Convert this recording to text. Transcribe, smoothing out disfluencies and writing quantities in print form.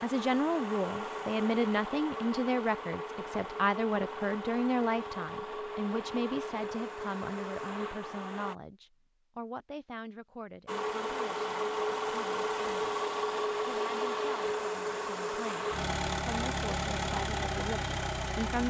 As a general rule, they admitted nothing into their records except either what occurred during their lifetime, and which may be said to have come under their own personal knowledge, or what they found recorded in a compilation of previous animals, who had themselves had an external plan, from their sources by the river Liffey, and from